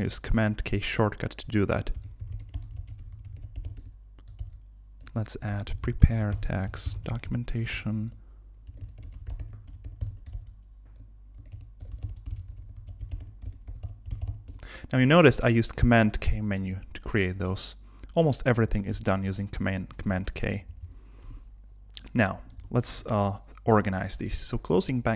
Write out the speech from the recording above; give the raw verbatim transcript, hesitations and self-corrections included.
Use Command K shortcut to do that. Let's add prepare tags documentation. Now you noticed I used Command K menu to create those. Almost everything is done using Command Command K. Now let's uh, organize these. So closing